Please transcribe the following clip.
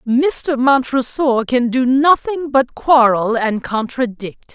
Mr. Montresor can do nothing but quarrel and contradict.